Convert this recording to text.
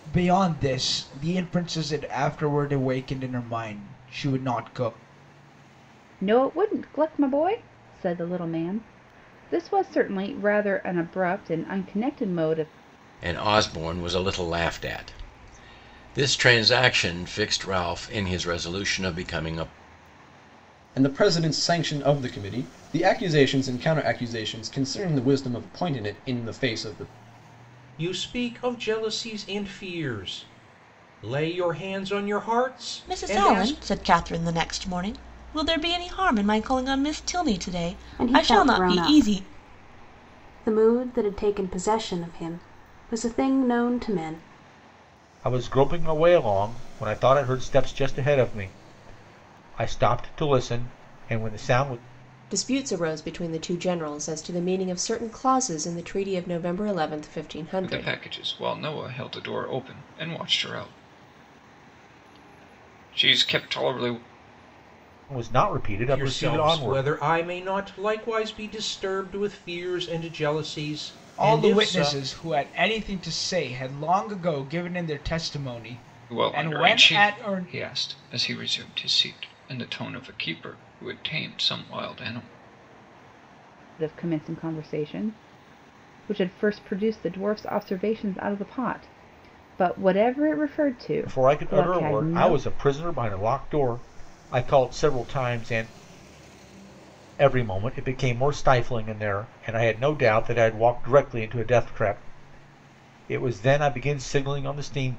Beyond this, the inferences it afterward awakened in her mind, she would not cook. "No, it wouldn't, Gluck, my boy," said the little man. This was certainly rather an abrupt and unconnected mode of... And Osborne was a little laughed at. This transaction fixed Ralph in his resolution of becoming a... And the President's sanction of the committee, the accusations and counter-accusations concerning the wisdom of appointing it in the face of the... You speak of jealousies and fears. Lay your hands on your hearts. "Mrs. Allen," said Catherine the next morning, "will there be any harm in my calling on Miss Tilney today? I shall not be easy." The mood that had taken possession of him was a thing known to men. "I was groping my way along when I thought I heard steps just ahead of me. I stopped to listen, and when the sound was..." Disputes arose between the two generals as to the meaning of certain clauses in the treaty of November 11th, 1500. The packages, while Noah held the door open and watched her out. "She's kept tolerably..." Was not repeated up proceeded onward. "Whether I may not likewise be disturbed with fears and jealousies." All the witnesses who had anything to say had long ago given in their testimony. "Well, and when he asked, as he resumed his seat, in the tone of a keeper who had tamed some wild animal. Of commencing conversation, which had first produced the dwarf's observations out of the pot. But whatever it referred to... Before I could utter a word, I was a prisoner behind a locked door. I called several times, and every moment it became more stifling in there, and I had no doubt that I had walked directly into a death trap. It was then I began signaling on the steam